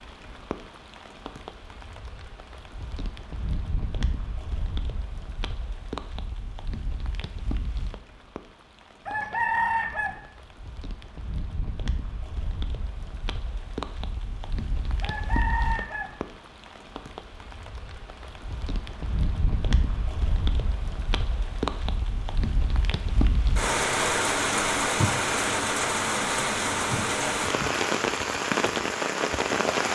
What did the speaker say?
(no speech)